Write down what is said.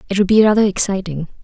It would be rather exciting.